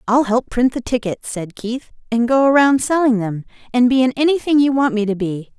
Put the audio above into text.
"I'll help print the tickets," said Keith, "and go around selling them, and be in anything you want me to be."